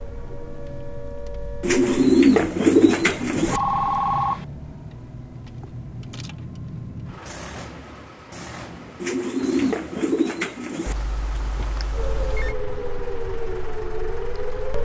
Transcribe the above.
(no speech)